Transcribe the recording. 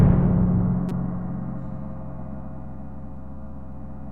(no speech)